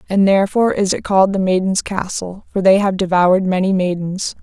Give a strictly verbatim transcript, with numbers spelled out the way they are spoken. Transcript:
And therefore is it called the Maiden's Castle, for they have devoured many maidens.